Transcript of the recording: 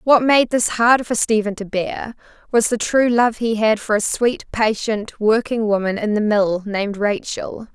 What made this hard for Stephen to bear was the true love he had for a sweet, patient, working woman in the mill named Rachel.